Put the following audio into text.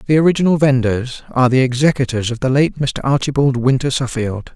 The original vendors are the executors of the late Mr. Archibald Winter Suffield.